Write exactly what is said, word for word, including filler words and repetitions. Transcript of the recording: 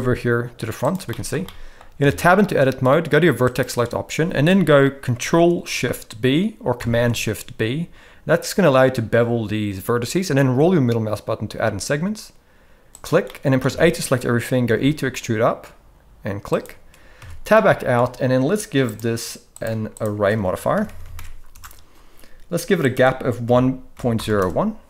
over here to the front so we can see. You're going to tab into edit mode, go to your vertex select option, and then go Control Shift B or Command Shift B. That's going to allow you to bevel these vertices, and then roll your middle mouse button to add in segments. Click, and then press A to select everything, go E to extrude up, and click. Tab back out, and then let's give this an array modifier. Let's give it a gap of one point zero one.